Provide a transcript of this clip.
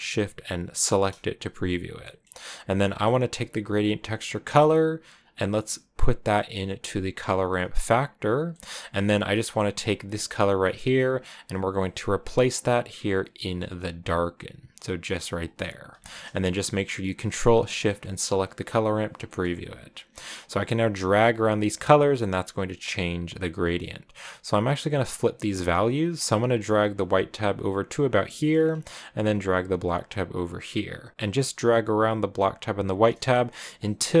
Shift and select it to preview it. And then I want to take the gradient texture color and let's put that into the color ramp factor. And then I just want to take this color right here and we're going to replace that here in the darken. So just right there. And then just make sure you Control Shift and select the color ramp to preview it. So I can now drag around these colors and that's going to change the gradient. So I'm actually going to flip these values. So I'm going to drag the white tab over to about here and then drag the black tab over here. And just drag around the black tab and the white tab until